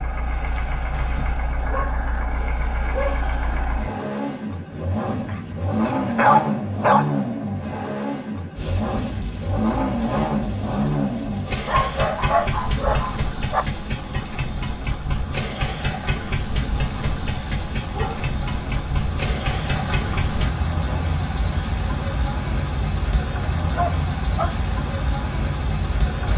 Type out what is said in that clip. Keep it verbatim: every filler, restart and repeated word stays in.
(no speech)